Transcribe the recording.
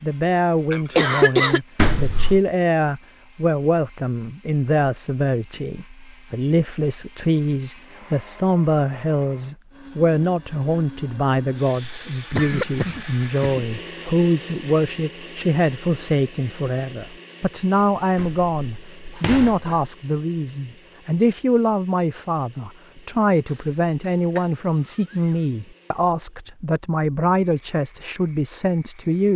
The bare winter morning, the chill air, were welcome in their severity. The leafless trees, the sombre hills, were not haunted by the gods of beauty and joy, whose worship she had forsaken forever. But now I am gone, do not ask the reason, and if you love my father, try to prevent anyone from seeking me. I asked that my bridal chest should be sent to you.